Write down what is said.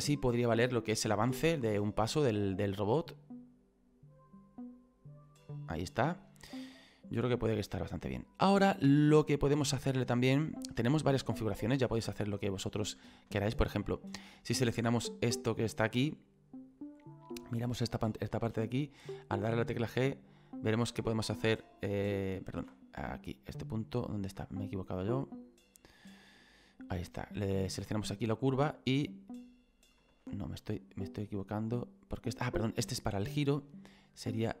Sí podría valer lo que es el avance de un paso del robot. Ahí está. Yo creo que puede estar bastante bien. Ahora, lo que podemos hacerle también... Tenemos varias configuraciones, ya podéis hacer lo que vosotros queráis. Por ejemplo, si seleccionamos esto que está aquí, miramos esta parte de aquí, al darle a la tecla G, veremos que podemos hacer... perdón, aquí, este punto, ¿dónde está? Me he equivocado yo. Ahí está. Le seleccionamos aquí la curva y... No, me estoy equivocando. Porque perdón, este es para el giro. Sería